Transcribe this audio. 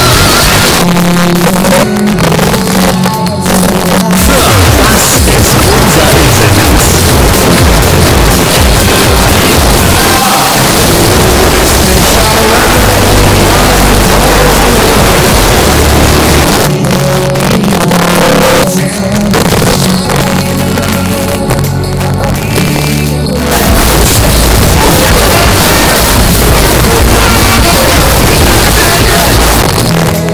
(no speech)